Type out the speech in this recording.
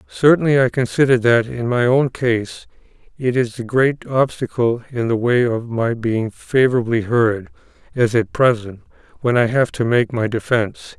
Certainly I consider that, in my own case, it is the great obstacle in the way of my being favorably heard, as at present, when I have to make my defense.